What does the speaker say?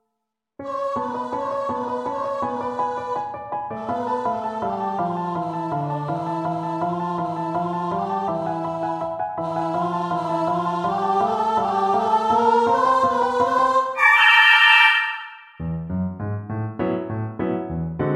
(no speech)